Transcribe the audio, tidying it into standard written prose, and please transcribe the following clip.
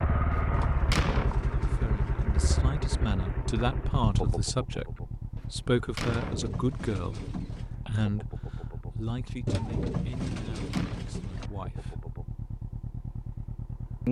referring in the slightest manner to that part of the subject, spoke of her as a good girl and likely to make any man an excellent wife.